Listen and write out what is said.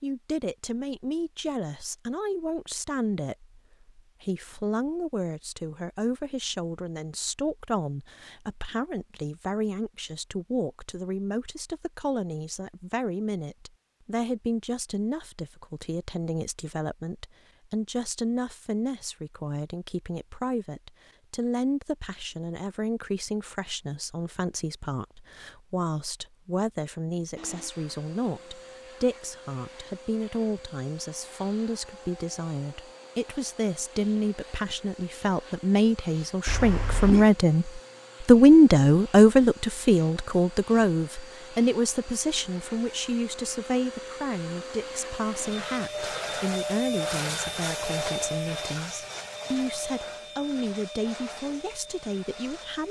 You did it to make me jealous, and I won't stand it." He flung the words to her over his shoulder and then stalked on, apparently very anxious to walk to the remotest of the colonies that very minute. There had been just enough difficulty attending its development, and just enough finesse required in keeping it private, to lend the passion an ever-increasing freshness on Fancy's part, whilst, whether from these accessories or not, Dick's heart had been at all times as fond as could be desired. It was this dimly but passionately felt that made Hazel shrink from Reddin. The window overlooked a field called the Grove, and it was the position from which she used to survey the crown of Dick's passing hat in the early days of their acquaintance and meetings. "You said only the day before yesterday that you had